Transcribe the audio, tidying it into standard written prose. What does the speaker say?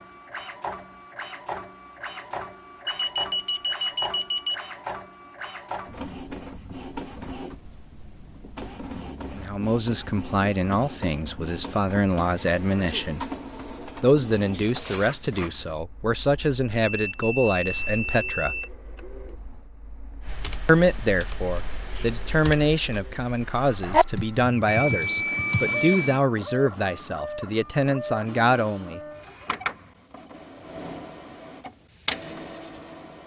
How Moses complied in all things with his father-in-law's admonition. Those that induced the rest to do so were such as inhabited Gobolitis and Petra. Permit, therefore, the determination of common causes to be done by others, but do thou reserve thyself to the attendance on God only.